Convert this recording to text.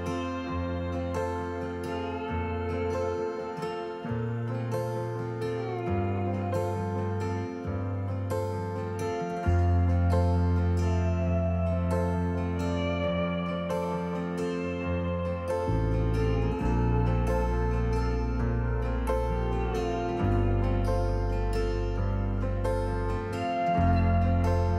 (no speech)